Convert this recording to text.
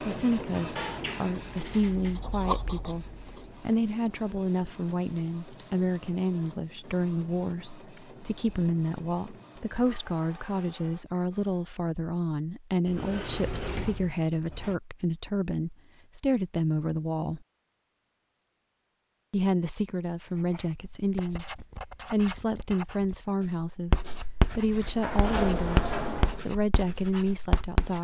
The Senecas are a seemingly quiet people, and they'd had trouble enough from white men, American and English, during the wars, to keep 'em in that walk. The Coast Guard cottages are a little farther on, and an old ship's figurehead of a Turk in a turban stared at them over the wall. He had the secret of from Red Jacket's Indians, and he slept in friends' farmhouses, but he would shut all the windows, so Red Jacket and me slept outside.